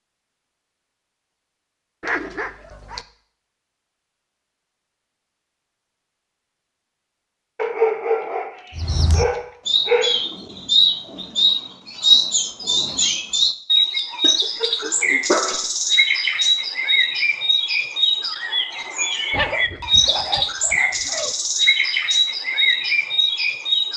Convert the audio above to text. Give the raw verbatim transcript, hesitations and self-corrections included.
(no speech)